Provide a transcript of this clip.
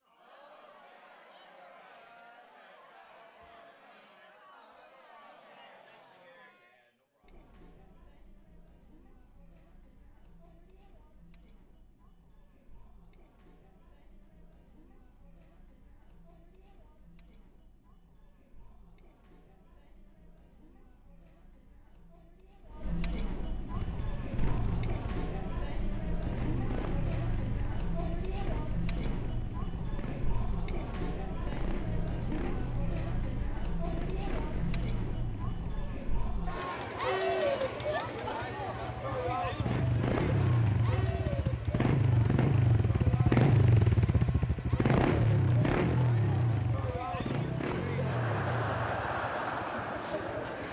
(no speech)